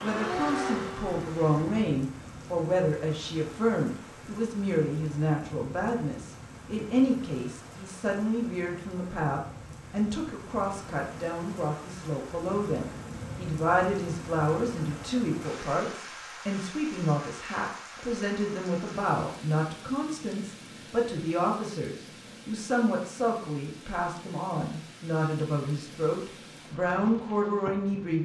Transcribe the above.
Whether Constance pulled the wrong rein, or whether, as she affirmed, it was merely his natural badness, in any case, he suddenly veered from the path and took a cross-cut down the rocky slope below them. He divided his flowers into 2 equal parts, and sweeping off his hat, presented them with a bow, not to Constance, but to the officers, who somewhat sulkily passed them on, knotted about his throat, brown corduroy knee-breeches